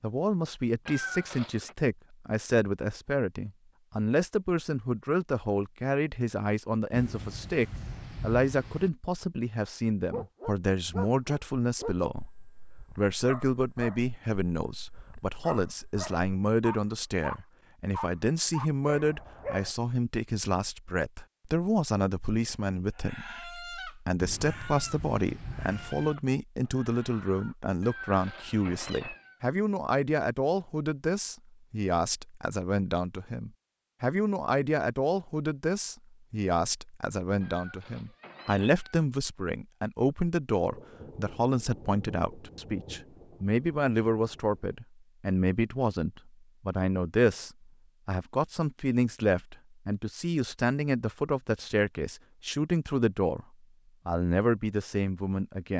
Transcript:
"The wall must be at least 6 inches thick," I said with asperity. Unless the person who drilled the hole carried his eyes on the ends of a stick, Eliza couldn't possibly have seen them. "For there's more dreadfulness below. Where Sir Gilbert may be, heaven knows, but Hollis is lying murdered on the stair, and if I didn't see him murdered, I saw him take his last breath." There was another policeman with him, and they stepped past the body and followed me into the little room and looked round curiously. "Have you no idea at all who did this?" he asked as I went down to him. "Have you no idea at all who did this?" he asked as I went down to him. I left them whispering and opened the door that Hollis had pointed out. Speech. Maybe my liver was torpid, and maybe it wasn't, but I know this: I have got some feelings left, and to see you standing at the foot of that staircase, shooting through the door, I'll never be the same woman again.